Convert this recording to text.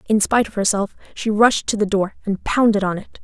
In spite of herself, she rushed to the door and pounded on it.